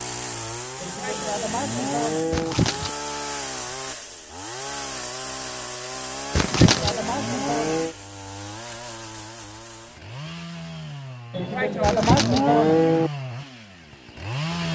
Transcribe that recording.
Right on the microphone.